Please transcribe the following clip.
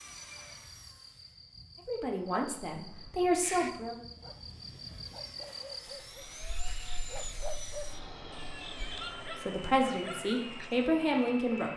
Everybody wants them. They are so brilliant. For the presidency, Abraham Lincoln wrote,